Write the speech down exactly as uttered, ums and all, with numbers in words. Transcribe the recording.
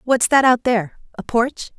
What's that out there? A porch?